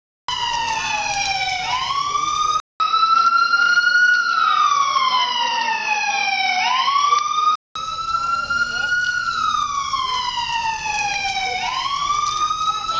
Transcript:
(no speech)